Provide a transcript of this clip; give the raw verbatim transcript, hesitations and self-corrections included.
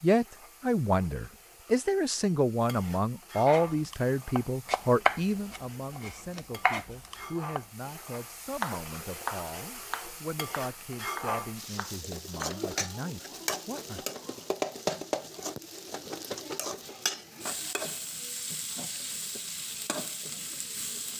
Yet, I wonder, is there a single one among all these tired people, or even among the cynical people, who has not had some moment of awe when the thought came stabbing into his mind like a knife? What a